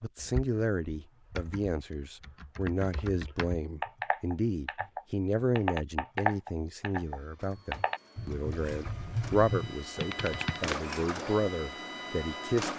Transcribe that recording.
But the singularity of the answers were not his blame. Indeed, he never imagined anything singular about them. Little Dread. Robert was so touched by the word brother that he kissed